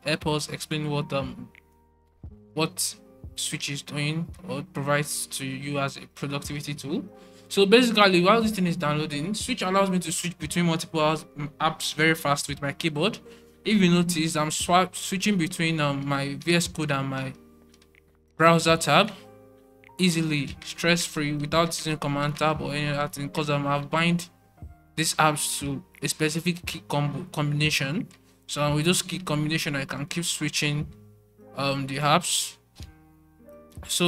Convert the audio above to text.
help us explain what Switch is doing or provides to you as a productivity tool. So basically, while this thing is downloading, Switch allows me to switch between multiple apps very fast with my keyboard. If you notice, I'm switching between my VS Code and my browser tab easily, stress-free, without using command tab or any other thing, because I've bind these apps to a specific key combination. So with those key combination, I can keep switching the apps. So